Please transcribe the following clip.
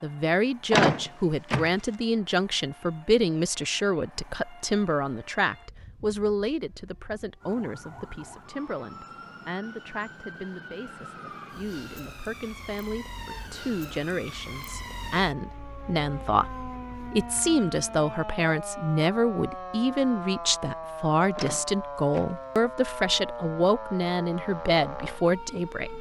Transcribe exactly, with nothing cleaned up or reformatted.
The very judge who had granted the injunction forbidding Mister Sherwood to cut timber on the tract was related to the present owners of the piece of timberland, and the tract had been the basis of a feud in the Perkins family for two generations. And, Nan thought, it seemed as though her parents never would even reach that far distant goal. The roar of the freshet awoke Nan in her bed before daybreak.